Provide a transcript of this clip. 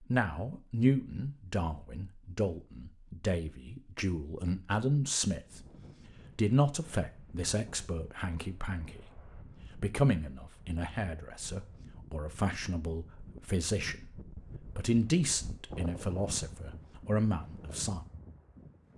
Now, Newton, Darwin, Dalton, Davy, Joule and Adam Smith did not affect this expert hanky-panky, becoming enough in a hairdresser or a fashionable physician, but indecent in a philosopher or a man of science.